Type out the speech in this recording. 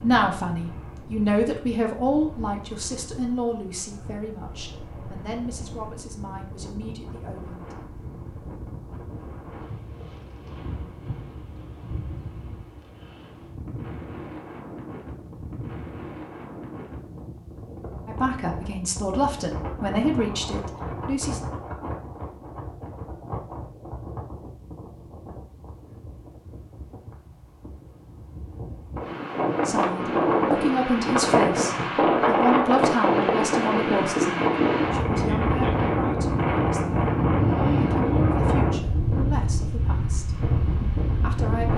Now, Fanny, you know that we have all liked your sister-in-law Lucy very much. And then Mrs. Roberts's mind was immediately opened. Back up against Lord Lufton. When they had reached it, Lucy's... sighed, looking up into his face. Her one gloved hand resting on the horse's neck. She was younger and brighter than he was then. Thinking more of the future, less of the past. After I had